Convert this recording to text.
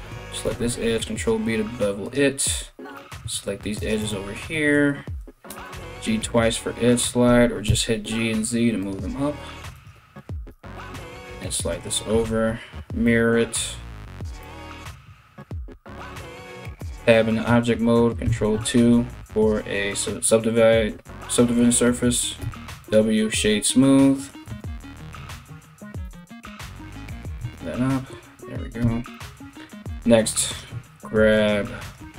Select this edge, Control B to bevel it. Select these edges over here. G twice for edge slide, or just hit G and Z to move them up. And slide this over, mirror it. Tab in the object mode, Control 2 for a subdivision surface. W, shade smooth. That up, there we go. Next, grab